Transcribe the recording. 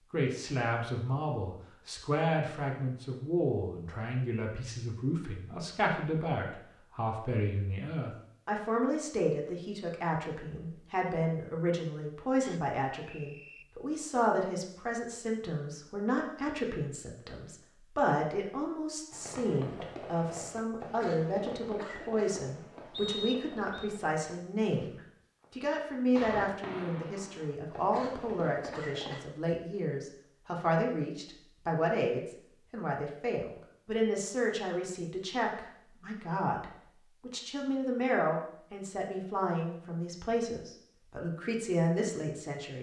Great slabs of marble, squared fragments of wall, and triangular pieces of roofing are scattered about, half buried in the earth. I formally stated that he took atropine, had been originally poisoned by atropine, but we saw that his present symptoms were not atropine symptoms, but it almost seemed of some other vegetable poison, which we could not precisely name. He got from me that afternoon the history of all the polar expeditions of late years, how far they reached, by what aids, and why they failed. But in this search I received a check, my God, which chilled me to the marrow and set me flying from these places. But Lucrezia in this late century